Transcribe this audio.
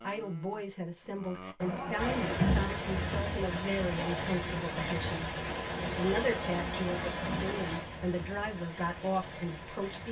idle boys had assembled, and Dinah found himself in a very uncomfortable position. Another cab drew up at the stand, and the driver got off and approached the